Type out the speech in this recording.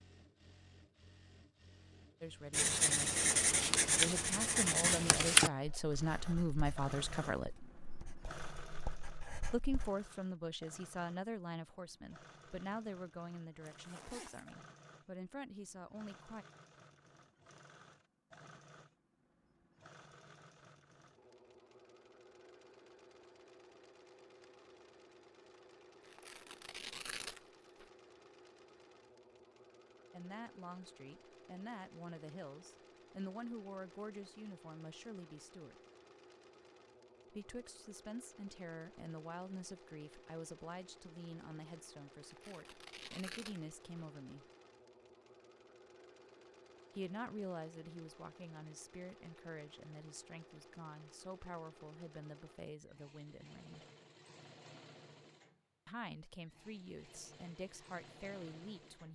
Ready to they had cast the mold on the other side so as not to move my father's coverlet. Looking forth from the bushes, he saw another line of horsemen, but now they were going in the direction of Polk's army. But in front he saw only quiet. And that Longstreet, and that one of the hills, and the one who wore a gorgeous uniform must surely be Stuart. Betwixt suspense and terror and the wildness of grief, I was obliged to lean on the headstone for support, and a giddiness came over me. He had not realized that he was walking on his spirit and courage, and that his strength was gone, so powerful had been the buffets of the wind and rain. Behind came 3 youths, and Dick's heart fairly leaped when